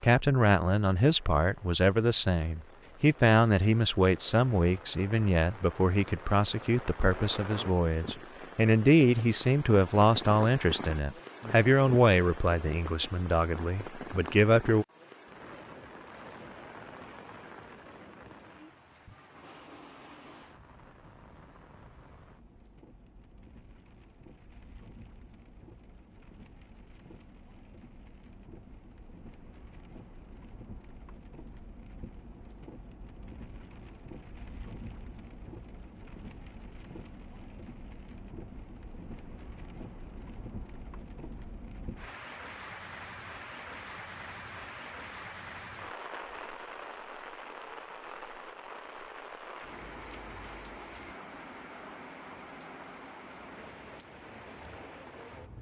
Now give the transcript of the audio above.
Captain Rattling, on his part, was ever the same. He found that he must wait some weeks even yet before he could prosecute the purpose of his voyage, and indeed he seemed to have lost all interest in it. "Have your own way," replied the Englishman doggedly, "but give up your